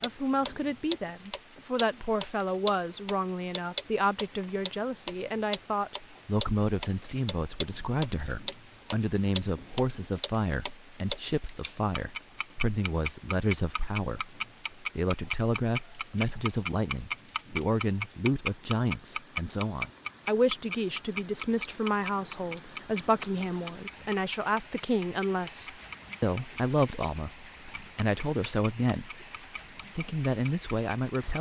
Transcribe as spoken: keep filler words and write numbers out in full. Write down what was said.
Of whom else could it be then? For that poor fellow was, wrongly enough, the object of your jealousy, and I thought locomotives and steamboats were described to her under the names of horses of fire and ships of fire. Printing was letters of power, the electric telegraph messages of lightning, the organ lute of giants, and so on. I wish De Guiche to be dismissed from my household, as Buckingham was, and I shall ask the king unless... Still, I loved Alma, and I told her so again, thinking that in this way I might repel